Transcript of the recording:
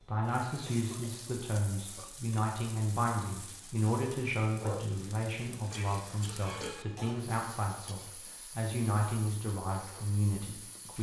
Dionysius uses the terms uniting and binding in order to show the relation of love from self to things outside self, as uniting is derived from unity.